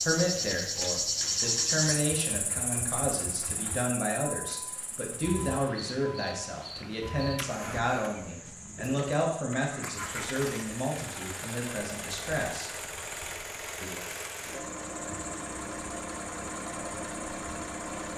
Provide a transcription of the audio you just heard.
Permit, therefore, this determination of common causes to be done by others, but do thou reserve thyself to the attendance on God only, and look out for methods of preserving the multitude from their present distress.